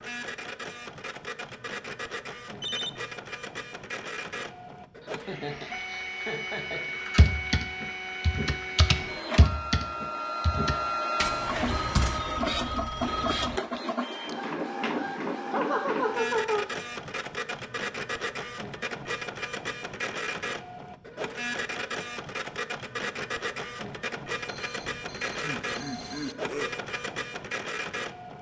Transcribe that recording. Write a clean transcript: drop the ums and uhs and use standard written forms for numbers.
(no speech)